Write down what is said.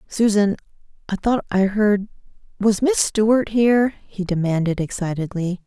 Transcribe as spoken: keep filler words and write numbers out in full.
Susan, I thought I heard... Was Miss Stewart here? He demanded excitedly.